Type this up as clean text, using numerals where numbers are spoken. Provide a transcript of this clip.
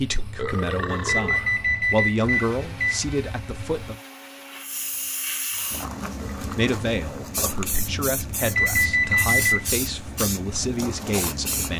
He took Cucumetto one side, while the young girl, seated at the foot of, made a veil of her picturesque headdress to hide her face from the lascivious gaze of the band.